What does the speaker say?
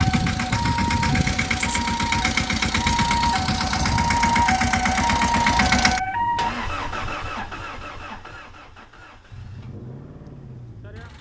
(no speech)